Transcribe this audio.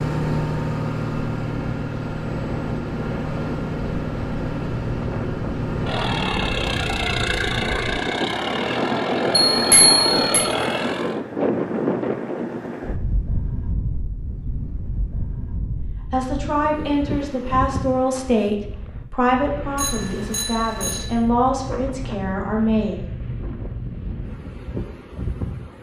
As the tribe enters the pastoral state, private property is established and laws for its care are made.